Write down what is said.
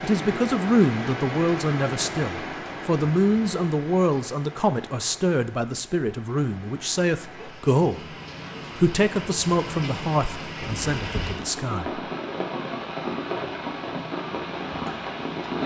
It is because of Rune that the worlds are never still, for the moons and the worlds and the comet are stirred by the spirit of Rune, which saith, Go, who taketh the smoke from the hearth and sendeth it to the sky.